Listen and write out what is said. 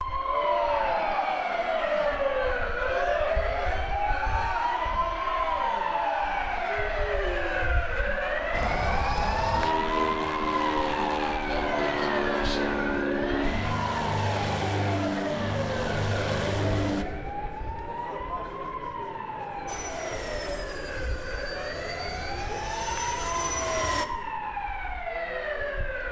(no speech)